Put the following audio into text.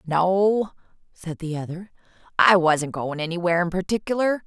"No," said the other. "I wasn't going anywhere in particular.